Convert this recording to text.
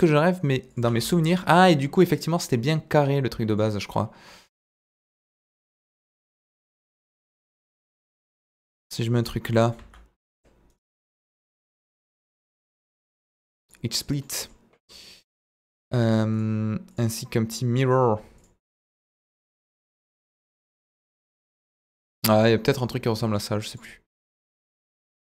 que je rêve, mais dans mes souvenirs... Ah, et du coup, effectivement, c'était bien carré, le truc de base, je crois. Si je mets un truc là... It split. Ainsi qu'un petit mirror. Ah, il y a peut-être un truc qui ressemble à ça, je sais plus.